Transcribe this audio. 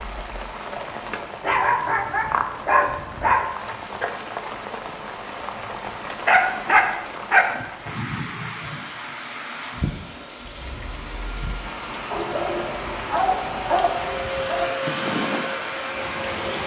(no speech)